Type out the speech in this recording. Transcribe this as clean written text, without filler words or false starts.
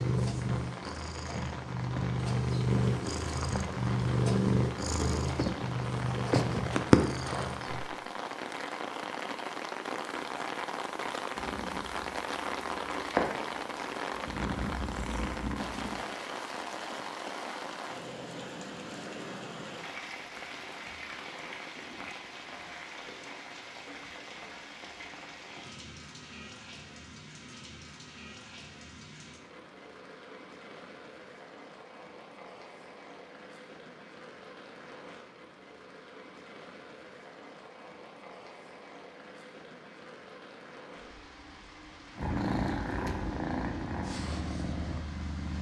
(no speech)